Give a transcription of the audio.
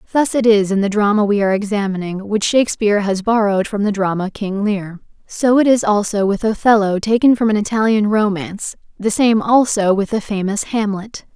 Thus it is in the drama we are examining, which Shakespeare has borrowed from the drama King Lear. So it is also with Othello, taken from an Italian romance, the same also with the famous Hamlet.